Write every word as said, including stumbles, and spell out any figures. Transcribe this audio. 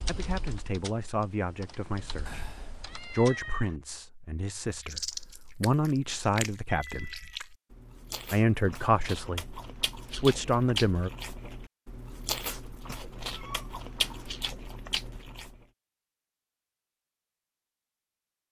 At the captain's table I saw the object of my search. George Prince and his sister, one on each side of the captain. I entered cautiously, switched on the dimmer.